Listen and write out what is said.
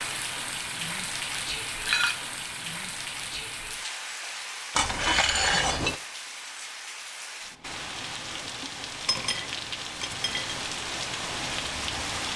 (no speech)